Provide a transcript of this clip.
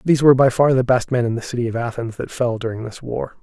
These were by far the best men in the city of Athens that fell during this war.